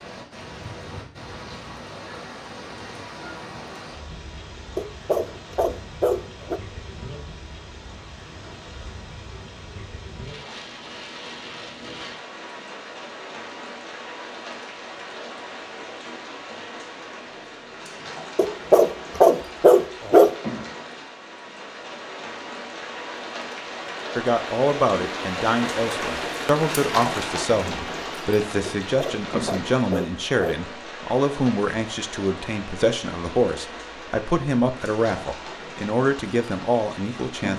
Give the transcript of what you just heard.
Forgot all about it and dined elsewhere. Several good offers to sell him, but at the suggestion of some gentlemen in Sheridan, all of whom were anxious to obtain possession of the horse, I put him up at a raffle, in order to give them all an equal chance